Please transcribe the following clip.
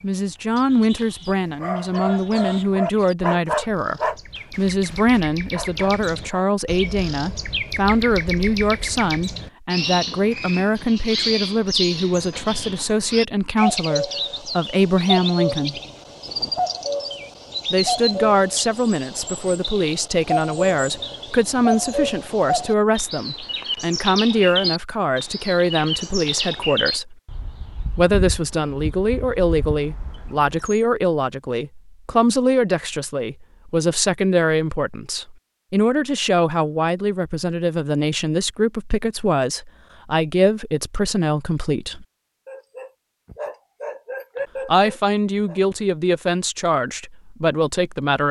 Mrs. John Winters Brannan was among the women who endured the Night of Terror. Mrs. Brannan is the daughter of Charles A. Dana, founder of the New York Sun, and that great American patriot of liberty who was a trusted associate and counselor of Abraham Lincoln. They stood guard several minutes before the police, taken unawares, could summon sufficient force to arrest them and commandeer enough cars to carry them to police headquarters. Whether this was done legally or illegally, logically or illogically, clumsily or dexterously, was of secondary importance. In order to show how widely representative of the nation this group of pickets was, I give its personnel complete. I find you guilty of the offense charged, but will take the matter